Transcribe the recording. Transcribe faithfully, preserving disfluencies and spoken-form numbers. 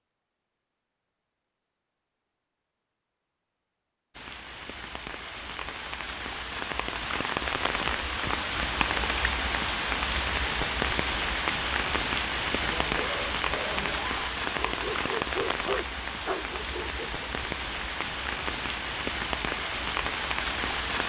(no speech)